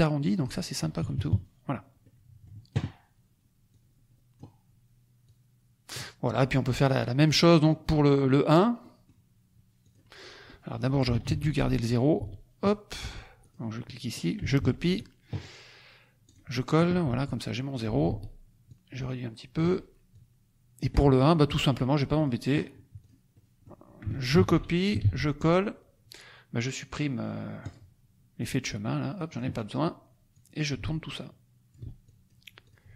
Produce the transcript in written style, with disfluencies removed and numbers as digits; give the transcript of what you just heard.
arrondi, donc ça c'est sympa comme tout. Voilà. Voilà, et puis on peut faire la même chose donc pour le 1. Alors d'abord j'aurais peut-être dû garder le 0. Hop, donc je clique ici, je copie, je colle, voilà, comme ça j'ai mon 0. Je réduis un petit peu. Et pour le 1, bah, tout simplement, je vais pas m'embêter. Je copie, je colle, bah, je supprime l'effet de chemin, là, hop, j'en ai pas besoin, et je tourne tout ça.